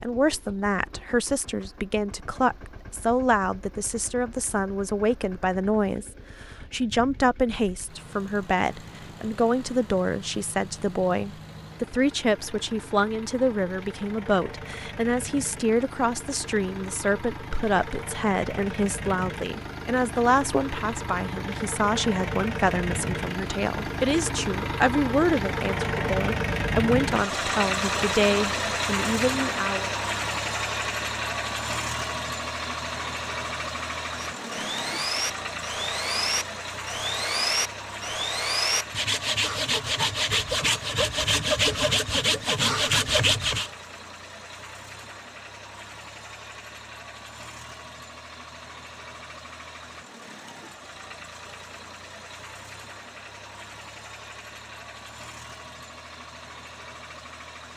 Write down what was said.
And worse than that, her sisters began to cluck so loud that the sister of the sun was awakened by the noise. She jumped up in haste from her bed, and going to the door, she said to the boy. The 3 chips which he flung into the river became a boat, and as he steered across the stream, the serpent put up its head and hissed loudly. And as the last one passed by him, he saw she had 1 feather missing from her tail. "It is true, every word of it," answered the boy, and went on to tell of the day and even the hour.